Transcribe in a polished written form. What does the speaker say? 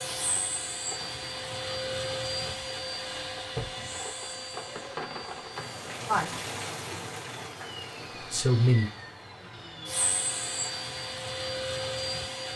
Why? So many.